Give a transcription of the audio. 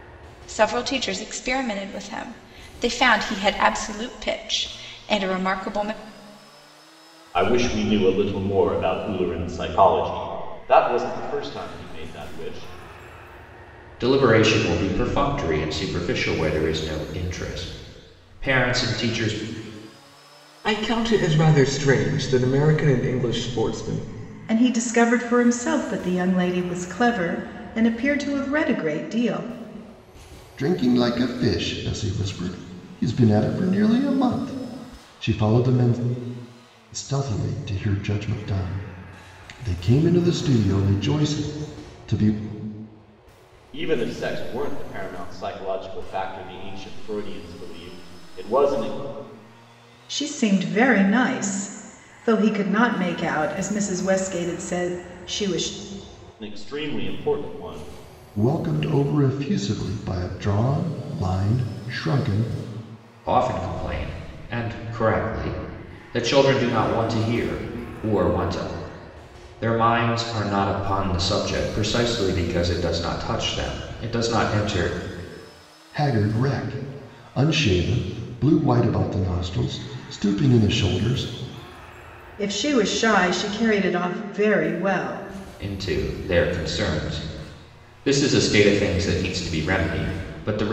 Several teachers experimented with him. They found he had absolute pitch and a remarkable I wish we knew a little more about Ulleran's psychology. That wasn't the first time he made that wish. Deliberation will be perfunctory and superficial where there is no interest. Parents and teachers... I count it as rather strange that American and English sportsmen... And he discovered for himself that the young lady was clever and appeared to have read a great deal. Drinking like a fish, Bessie whispered. He's been at it for nearly a month. She followed the men stealthily to hear judgment done. They came into the studio rejoicing to be... Even if sex weren't the paramount psychological factor the ancient Freudians believed, it wasn't. She seemed very nice, though he could not make out, as Mrs. Westgate had said, she was an extremely important one. Welcomed over effusively by a drawn, lined, shrunken... Often complain, and correctly, that children do not want to hear, or want to. Their minds are not upon the subject precisely because it does not touch them. It does not enter. Haggard wreck, unshaven, blue-white about the nostrils, stooping in the shoulders. If she was shy, she carried it off very well. Into their concerns. This is a state of things that needs to be remedied, but the